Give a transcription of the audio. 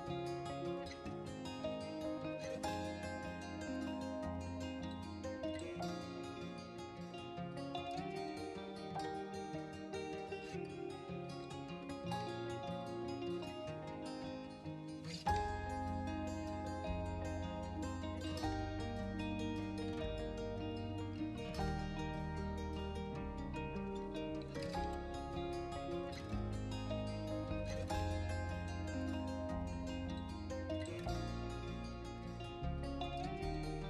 (no speech)